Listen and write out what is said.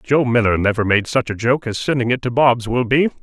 Joe Miller never made such a joke as sending it to Bob's will be.